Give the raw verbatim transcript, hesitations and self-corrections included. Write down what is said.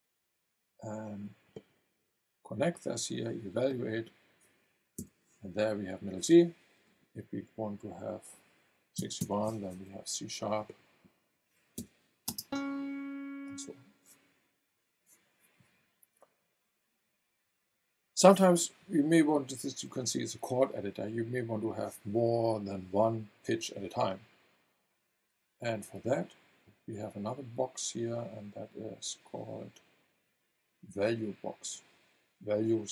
um, connect us here, evaluate, and there we have middle C. If we want to have sixty-one, then we have C sharp, and so on. Sometimes you may want to, as you can see, it's a chord editor. You may want to have more than one pitch at a time. And for that, we have another box here, and that is called value box. Values